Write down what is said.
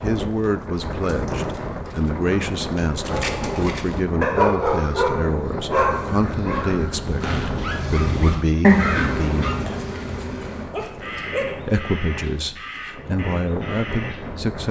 His word was pledged, and the gracious Master, who had forgiven all past errors, confidently expected that it would be redeemed. Equipages, and by a rapid succession